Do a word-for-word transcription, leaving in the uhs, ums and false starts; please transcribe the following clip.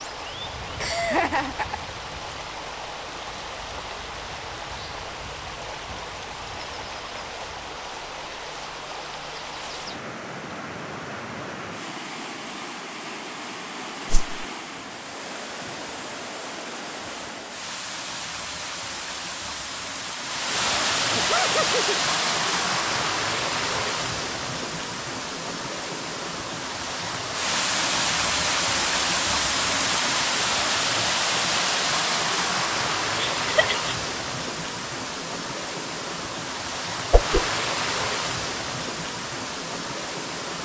(no speech)